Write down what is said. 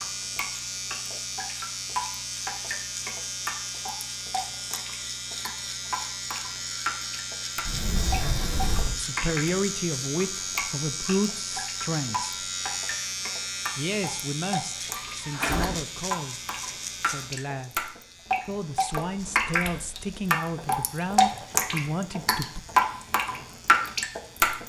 Superiority of width over brute strength. Yes, we must, since mother called, said the lad. Though the swine's tail sticking out of the ground, he wanted to